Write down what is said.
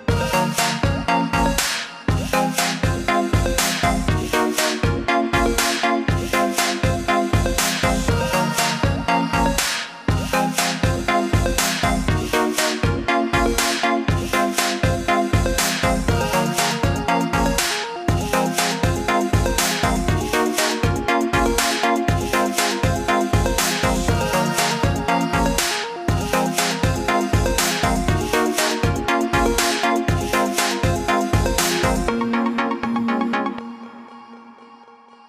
(no speech)